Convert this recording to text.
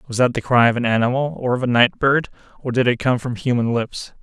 Was that the cry of an animal or of a night bird, or did it come from human lips?